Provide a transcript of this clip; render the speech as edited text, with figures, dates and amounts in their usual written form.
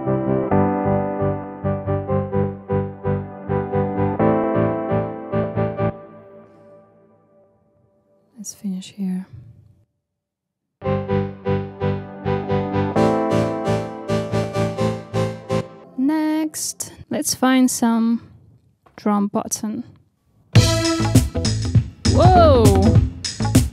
Let's finish here. Next, let's find some drum pattern. Whoa!